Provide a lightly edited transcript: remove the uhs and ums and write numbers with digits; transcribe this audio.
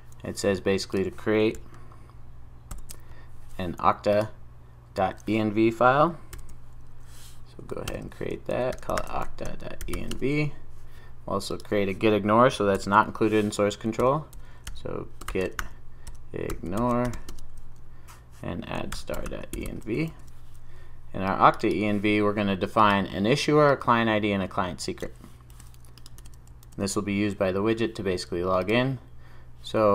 It says basically to create an octa.env file. So go ahead and create that, call it octa.env. Also create a get-ignore, so that's not included in source control. So get-ignore and add star.env. In our octa.env, we're going to define an issuer, a client ID, and a client secret. This will be used by the widget to basically log in. So